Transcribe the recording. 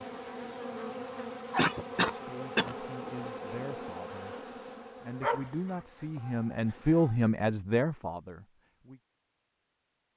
their Father. And if we do not see him and feel him as their Father,